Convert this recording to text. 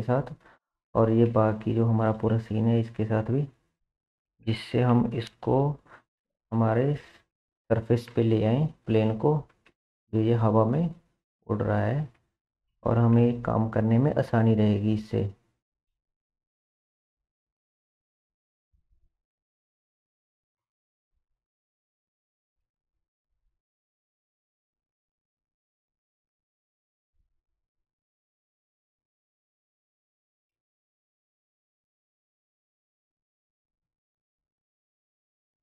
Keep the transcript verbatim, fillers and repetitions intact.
साथ, और ये बाकी जो हमारा पूरा सीन है इसके साथ भी, जिससे हम इसको हमारे सरफेस पे ले आएँ प्लेन को, जो ये हवा में उड़ रहा है, और हमें काम करने में आसानी रहेगी इससे।